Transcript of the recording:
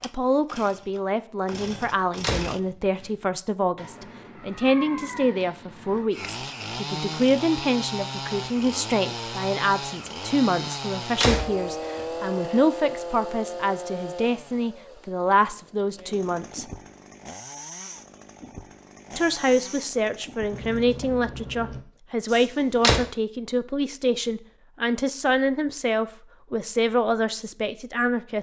Apollo Crosbie left London for Allington on the 31st of August, intending to stay there for 4 weeks, with the declared intention of recruiting his strength by an absence of 2 months from official peers, and with no fixed purpose as to his destiny for the last of those 2 months. Peter's house was searched for incriminating literature, his wife and daughter taken to a police station, and his son and himself, with several other suspected anarchists,